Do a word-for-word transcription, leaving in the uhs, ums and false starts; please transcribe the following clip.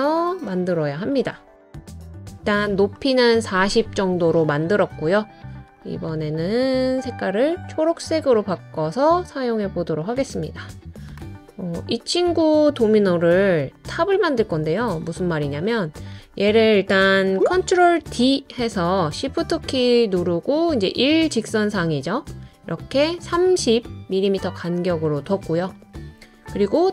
만들어야 합니다. 일단 높이는 사십 정도로 만들었고요. 이번에는 색깔을 초록색으로 바꿔서 사용해 보도록 하겠습니다. 어, 이 친구 도미노를 탑을 만들 건데요. 무슨 말이냐면 얘를 일단 컨트롤 디 해서 시프트 키 누르고 이제 일직선상이죠. 이렇게 삼십 밀리미터 간격으로 뒀고요. 그리고